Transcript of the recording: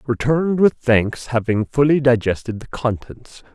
returned with thanks, having fully digested the contents.